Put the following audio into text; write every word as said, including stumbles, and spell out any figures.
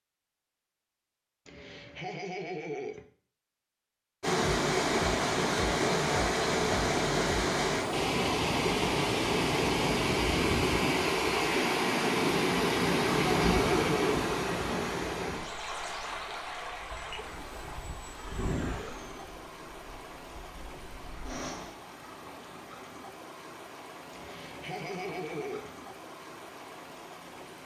(no speech)